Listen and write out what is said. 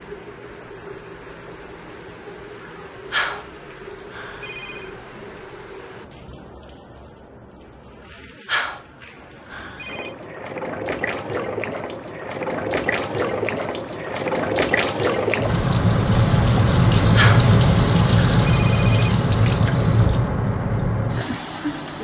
(no speech)